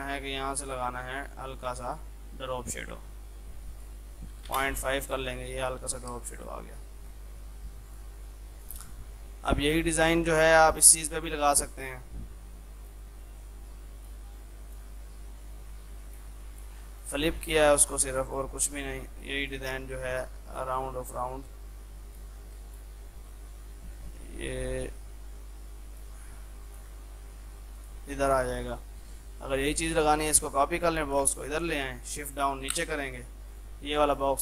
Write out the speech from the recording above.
है कि यहाँ से लगाना है हल्का सा ड्रॉप शेडो, 0.5 कर लेंगे, ये हल्का सा ड्रॉप शेडो आ गया। अब यही डिज़ाइन जो है आप इस चीज़ पे भी लगा सकते हैं। फ्लिप किया है उसको सिर्फ, और कुछ भी नहीं, यही डिज़ाइन जो है राउंड ऑफ राउंड, ये इधर आ जाएगा। अगर यही चीज़ लगानी है इसको कॉपी कर लें, बॉक्स को इधर ले आएँ, शिफ्ट डाउन नीचे करेंगे, ये वाला बॉक्स